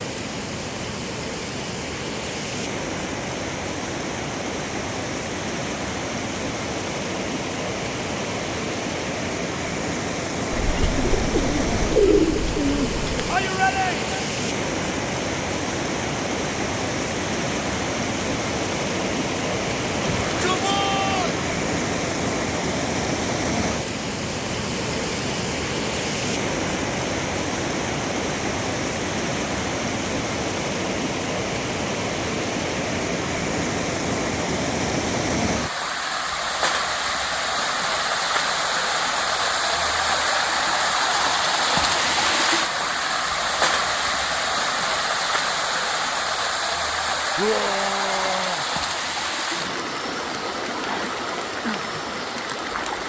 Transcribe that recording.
(no speech)